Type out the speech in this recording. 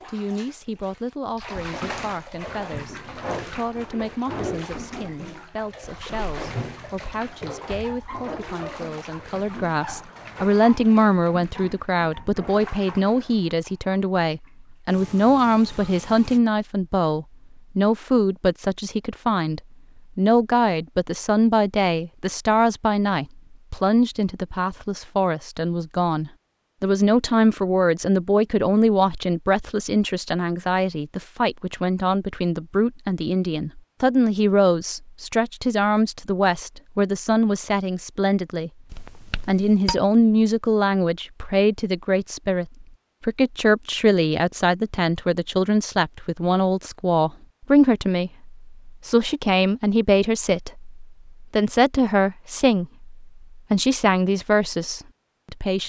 To Eunice he brought little offerings of bark and feathers, taught her to make moccasins of skin, belts of shells, or pouches gay with porcupine quills and coloured grass. A relenting murmur went through the crowd, but the boy paid no heed as he turned away, and with no arms but his hunting knife and bow, no food but such as he could find, no guide but the sun by day, the stars by night, plunged into the pathless forest and was gone. There was no time for words, and the boy could only watch in breathless interest and anxiety the fight which went on between the brute and the Indian. Suddenly he rose, stretched his arms to the west, where the sun was setting splendidly, and in his own musical language prayed to the Great Spirit. Cricket chirped shrilly outside the tent where the children slept with one old squaw. "Bring her to me." So she came, and he bade her sit, then said to her, "Sing." And she sang these verses. Patience.